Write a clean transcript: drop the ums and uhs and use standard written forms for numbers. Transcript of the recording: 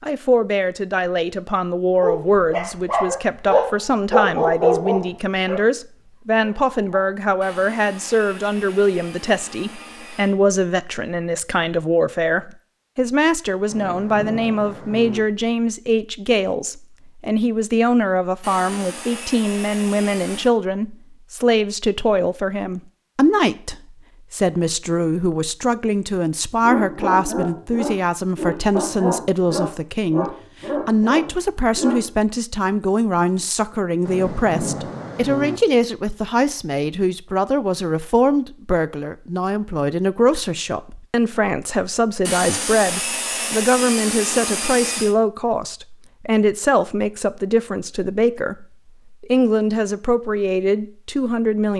I forbear to dilate upon the war of words, which was kept up for some time by these windy commanders. Van Poffenburgh, however, had served under William the Testy, and was a veteran in this kind of warfare. His master was known by the name of Major James H. Gales, and he was the owner of a farm with 18 men, women, and children, slaves to toil for him. "A knight," said Miss Drew, who was struggling to inspire her class with enthusiasm for Tennyson's Idylls of the King. "A knight was a person who spent his time going round succouring the oppressed. It originated with the housemaid whose brother was a reformed burglar now employed in a grocer's shop." And France have subsidized bread. The government has set a price below cost, and itself makes up the difference to the baker. England has appropriated $200 million